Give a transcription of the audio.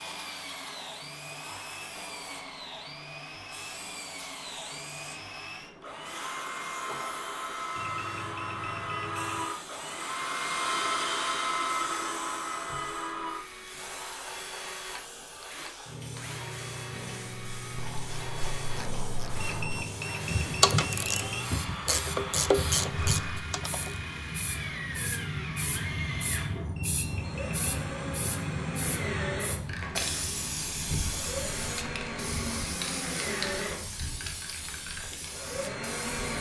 (no speech)